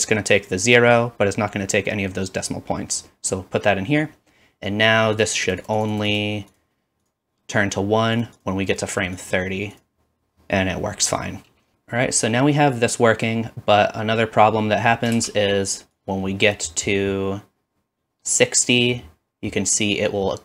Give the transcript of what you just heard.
It's going to take the 0, but it's not going to take any of those decimal points. So we'll put that in here. And now this should only turn to 1 when we get to frame 30, and it works fine. All right, so now we have this working, but another problem that happens is when we get to 60, you can see it will